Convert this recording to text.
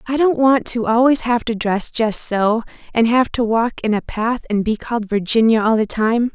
I don't want to always have to dress just so and have to walk in a path and be called Virginia all the time.